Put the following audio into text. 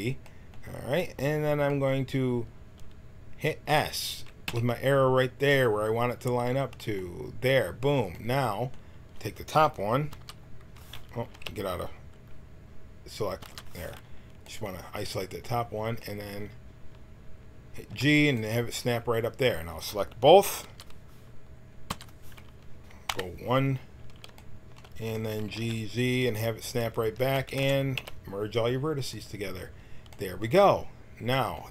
Alright, and then I'm going to hit S with my arrow right there where I want it to line up to. There, boom. Now, take the top one. Oh, get out of select there. Just want to isolate the top one and then hit G and have it snap right up there. And I'll select both. Go 1 and then GZ and have it snap right back and merge all your vertices together. There we go. Now